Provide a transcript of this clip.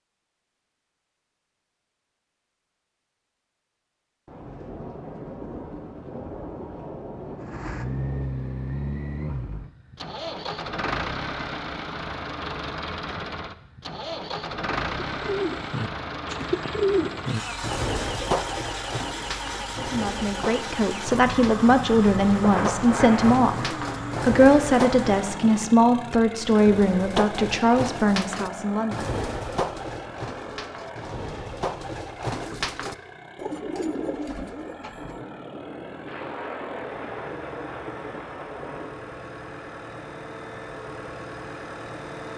In a greatcoat so that he looked much older than he was, and sent him off. A girl sat at a desk in a small third-story room of Dr. Charles Burnham's house in London.